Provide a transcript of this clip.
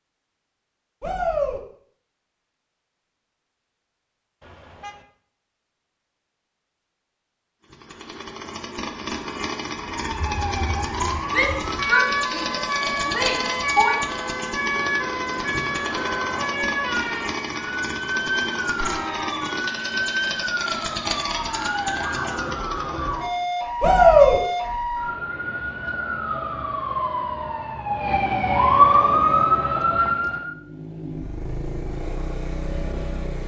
(no speech)